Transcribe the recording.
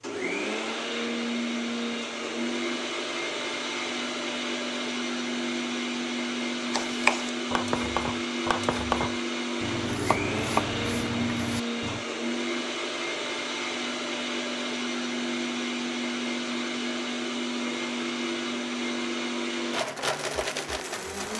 (no speech)